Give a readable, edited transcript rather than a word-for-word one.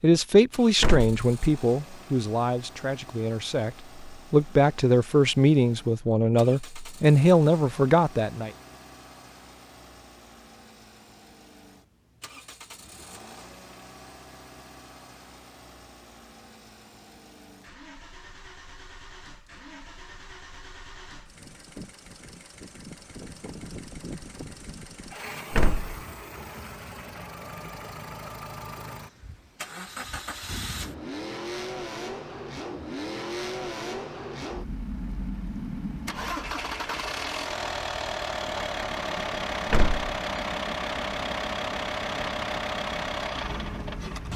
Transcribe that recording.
It is fatefully strange when people, whose lives tragically intersect, look back to their first meetings with one another, and Hale never forgot that night.